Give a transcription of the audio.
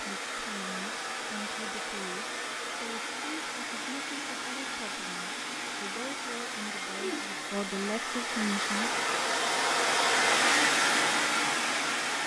Miss Collins answered the police, so it seems that if nothing had ever stopped them, they both were in the base before the Lexus Commission.